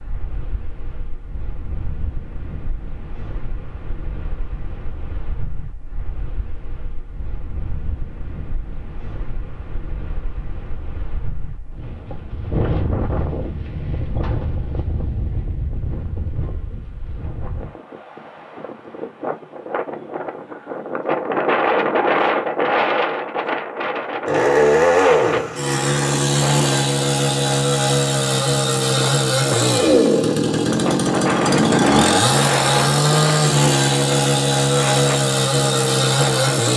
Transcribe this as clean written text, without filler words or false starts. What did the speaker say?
(no speech)